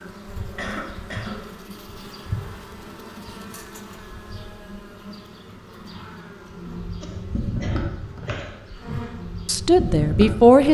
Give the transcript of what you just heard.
Stood there before his